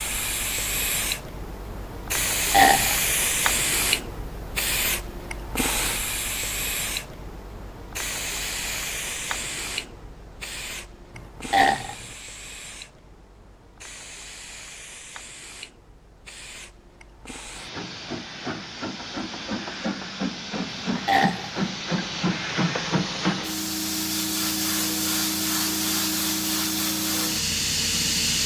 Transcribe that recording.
(no speech)